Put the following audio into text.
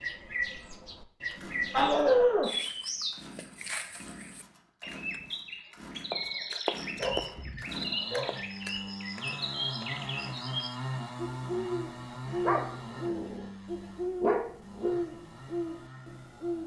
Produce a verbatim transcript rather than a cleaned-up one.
(no speech)